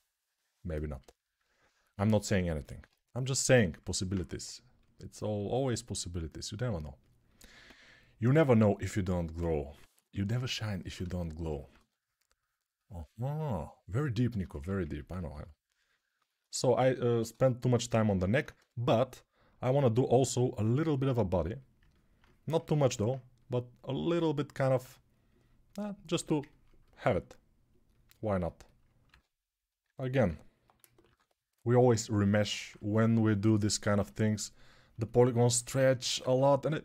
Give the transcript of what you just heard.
Maybe not. I'm not saying anything. I'm just saying possibilities. It's always possibilities. You never know. You never know if you don't grow. You never shine if you don't glow. Oh, very deep, Nico. Very deep. I know. So I spent too much time on the neck, but I want to do also a little bit of a body. Not too much though, but a little bit kind of, just to have it. Why not? Again, we always remesh when we do this kind of things. The polygons stretch a lot and